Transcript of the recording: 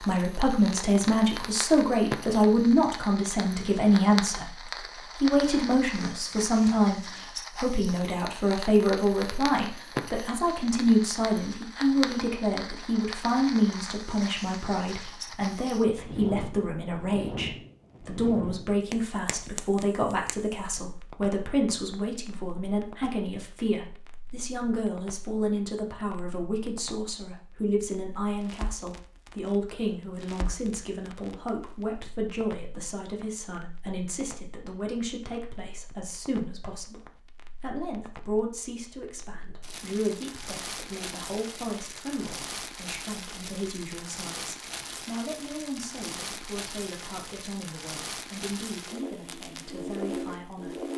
My repugnance to his magic was so great that I would not condescend to give any answer. He waited motionless for some time, hoping no doubt for a favourable reply, but as I continued silent he angrily declared that he would find means to punish my pride, and therewith he left the room in a rage. The dawn was breaking fast before they got back to the castle, where the prince was waiting for them in an agony of fear. This young girl has fallen into the power of a wicked sorcerer who lives in an iron castle. The old king, who had long since given up all hope, wept for joy at the sight of his son, and insisted that the wedding should take place as soon as possible. At length the Broad ceased to expand, drew a deep breath that made the whole forest tremble, and shrank into his usual size. Now let no one say that the poor tailor can't get on in the world, and indeed even attained to very high honour.